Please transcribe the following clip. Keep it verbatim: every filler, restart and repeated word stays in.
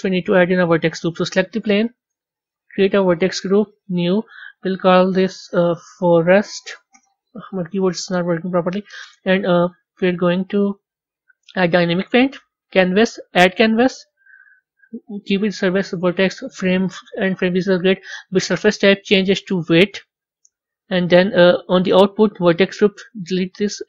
we need to add in a vertex group. So select the plane, create a vertex group, new. We'll call this uh, forest. My keyboard is not working properly, and uh, we're going to add dynamic paint, canvas, add canvas. Keep it surface, vertex, frame, and frame. These are great. With surface type changes to weight, and then uh, on the output vertex group, delete this